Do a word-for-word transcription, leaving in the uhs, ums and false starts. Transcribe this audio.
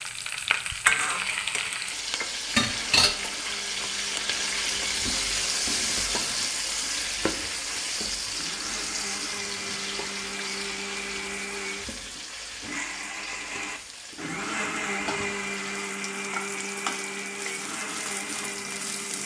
(no speech)